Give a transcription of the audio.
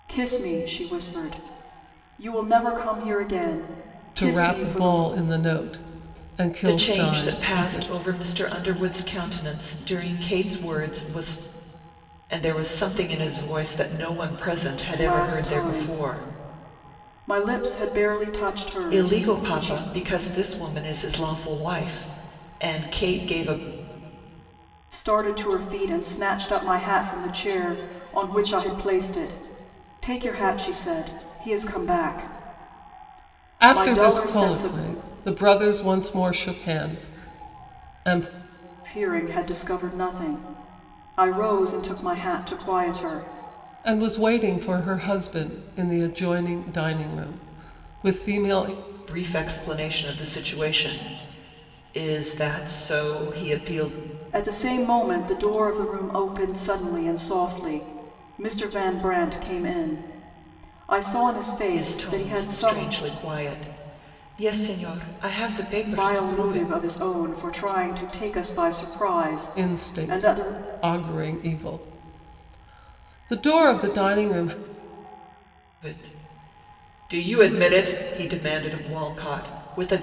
"Kiss me," she whispered. "You will never come here again." To wrap the ball in the note and kill Stein. The change that passed over Mr. Underwood's countenance during Kate's words was, and there was something in his voice that no one present had ever heard there before. My lips had barely touched hers. Illegal, Papa, because this woman is his lawful wife. And Kate started to her feet and snatched up my hat from the chair on which I had placed it. "Take your hat," she said. "He has come back." After this colloquy, the brothers once more shook hands, and hearing had discovered nothing. I rose and took my hat to quiet her, and was waiting for her husband in the adjoining dining room, with female brief explanation of the situation. "Is that so?" he appealed. At the same moment, the door of the room opened suddenly and softly. Mr. Van Brandt came in. I saw in his face that he had some strangely quiet. "Yes, senor, I have the papers vile motive of his own for trying to take us by surprise. Instinct, and auguring evil. The door of the dining room. "Do you admit it?" he demanded of Walcott, with a